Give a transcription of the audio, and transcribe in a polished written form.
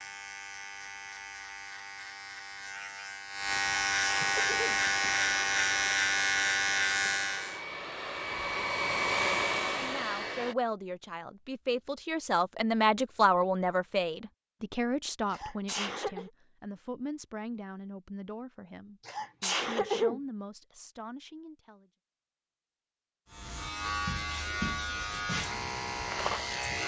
And now, farewell, dear child. Be faithful to yourself, and the magic flower will never fade. The carriage stopped when it reached him, and the footman sprang down and opened the door for him. He had shown the most astonishing intelligence.